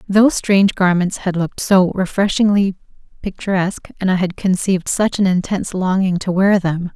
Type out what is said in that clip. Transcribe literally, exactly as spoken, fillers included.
Those strange garments had looked so refreshingly picturesque, and I had conceived such an intense longing to wear them.